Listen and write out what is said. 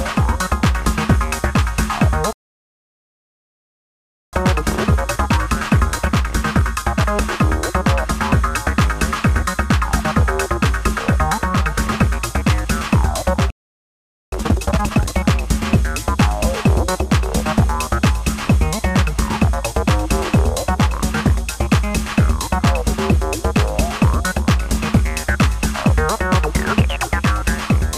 (no speech)